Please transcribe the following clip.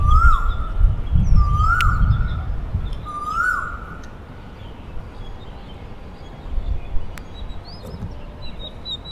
(no speech)